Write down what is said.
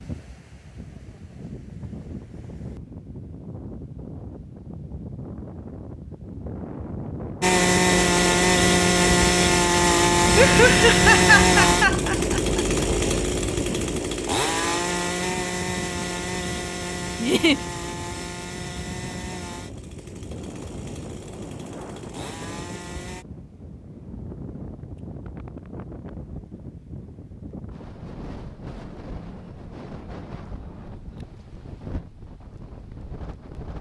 (no speech)